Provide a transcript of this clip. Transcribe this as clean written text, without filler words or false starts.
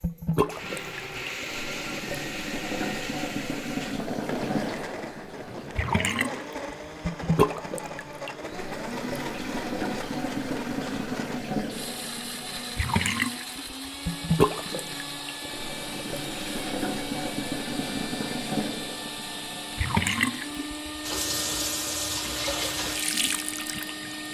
(no speech)